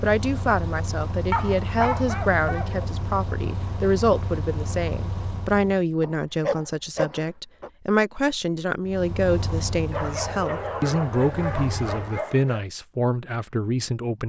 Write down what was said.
but I do flatter myself that if he had held his ground and kept his property, the result would have been the same. But I know you would not joke on such a subject, and my question did not merely go to the state of his health. Using broken pieces of the thin ice formed after recent opening